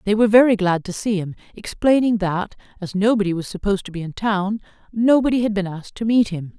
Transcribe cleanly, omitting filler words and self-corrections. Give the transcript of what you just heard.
They were very glad to see him, explaining that, as nobody was supposed to be in town, nobody had been asked to meet him.